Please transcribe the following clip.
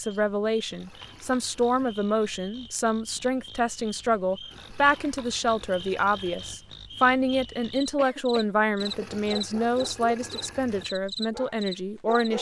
of revelation, some storm of emotion, some strength-testing struggle, back into the shelter of the obvious, finding it an intellectual environment that demands no slightest expenditure of mental energy or initiative.